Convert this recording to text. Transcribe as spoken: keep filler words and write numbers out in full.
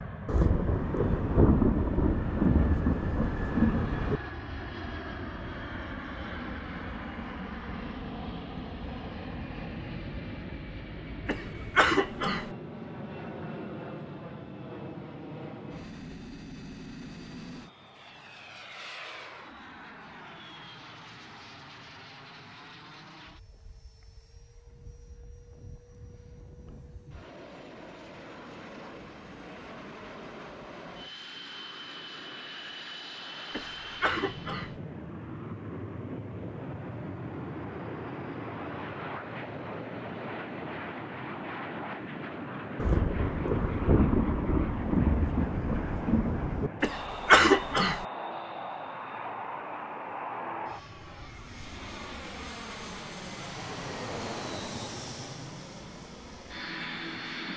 (no speech)